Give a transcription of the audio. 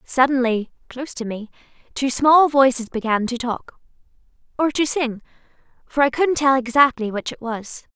Suddenly, close to me, 2 small voices began to talk. Or to sing, for I couldn't tell exactly which it was.